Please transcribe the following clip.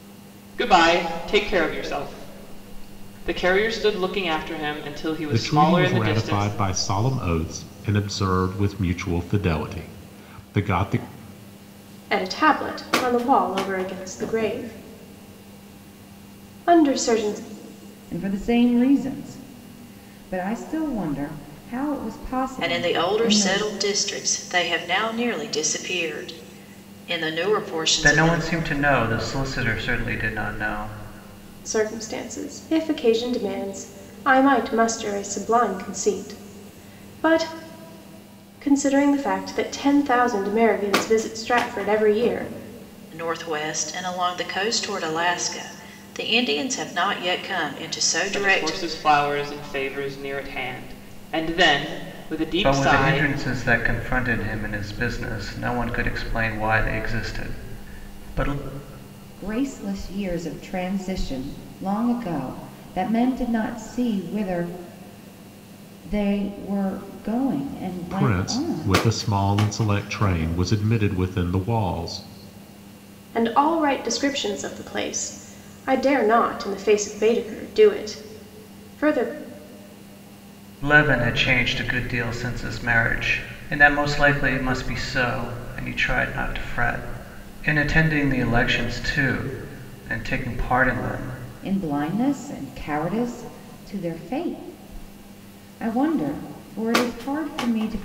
Goodbye. Take care of yourself. The carrier stood looking after him until he was smaller in the distance. The treaty was ratified by solemn oaths and observed with mutual fidelity. The Gothic... At a tablet on the wall over against the grave. Under certain... And for the same reasons. But I still wonder how it was possible... And in the older settled districts, they have now nearly disappeared. In the newer portions... That no one seemed to know, the solicitor certainly did not know. Circumstances, if occasion demands, I might muster a sublime conceit. But, considering the fact that 10,000 Americans visit Stratford every year... Northwest and along the coast toward Alaska, the Indians have not yet come into so direct... horses, flowers, and favors near at hand. And then, with a deep sigh... But with the hindrances that confronted him in his business, no one could explain why they existed. But... graceless years of transition long ago that men did not see whither they were going and Prince, with a small and select train, was admitted within the walls. And all right descriptions of the place. I dare not, in the face of Baedeker, do it. Further... Levin had changed a good deal since his marriage, and that most likely it must be so, and he tried not to fret. In attending the elections, too, and taking part in them. In blindness and cowardice to their fate. I wonder, for it is hard for me to